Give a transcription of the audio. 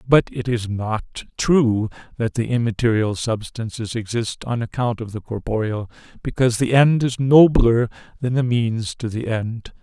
But it is not true that the immaterial substances exist on account of the corporeal, because the end is nobler than the means to the end.